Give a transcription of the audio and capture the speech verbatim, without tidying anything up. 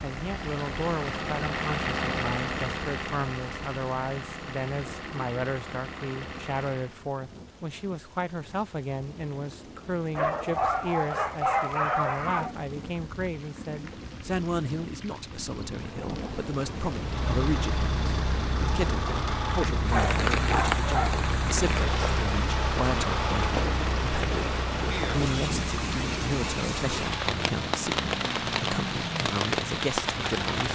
As yet, little Dora was quite unconscious of my desperate firmness. Otherwise, then as my letters darkly shadowed it forth, when she was quite herself again, and was curling Jip's ears as he lay upon her lap, I became grave and said, San Juan Hill is not a solitary hill, but the most prominent of a ridge of hills. With Kettle Hill, a quarter of a mile from the jungle, is separated from the ridge by a top one hill. The luminosity of the military Tesha on account of Sydney, accompanied now as a guest of General